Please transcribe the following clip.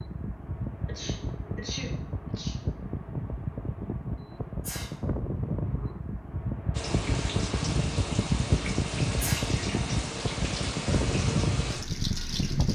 (no speech)